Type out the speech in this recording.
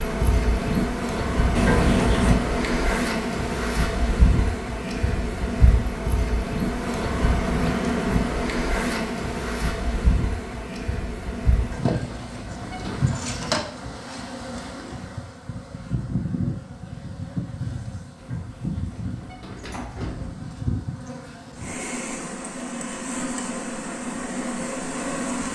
(no speech)